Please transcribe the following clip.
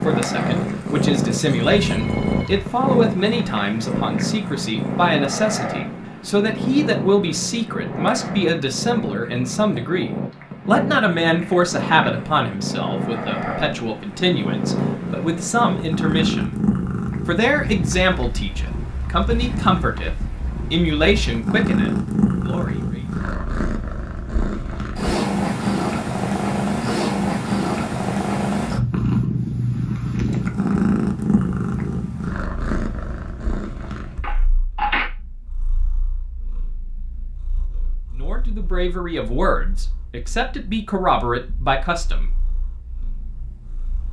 For the second, which is dissimulation, it followeth many times upon secrecy by a necessity, so that he that will be secret must be a dissembler in some degree. Let not a man force a habit upon himself with a perpetual continuance, but with some intermission. For there example teacheth, company comforteth, emulation quickeneth, glory raiseth. Nor do the bravery of words, except it be corroborate by custom.